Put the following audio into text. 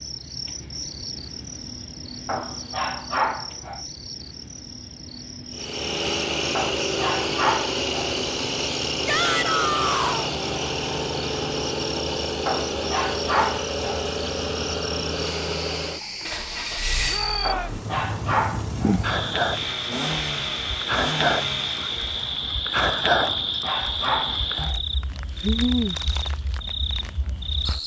(no speech)